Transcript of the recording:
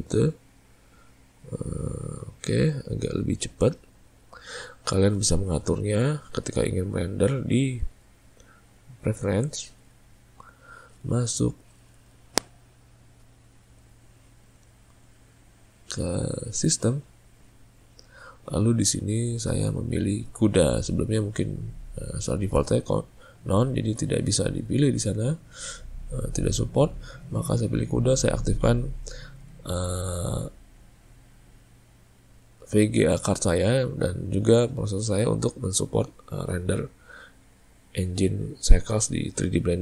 gitu. Oke, agak lebih cepat. Kalian bisa mengaturnya ketika ingin render di preference, masuk ke sistem, lalu di sini saya memilih kuda. Sebelumnya mungkin soal defaultnya non, jadi tidak bisa dipilih di sana, tidak support, maka saya pilih kuda. Saya aktifkan VGA card saya dan juga prosesor saya untuk mensupport render engine cycles di 3D Blender.